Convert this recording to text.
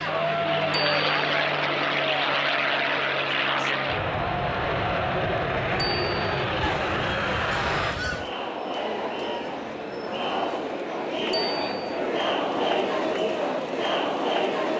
(no speech)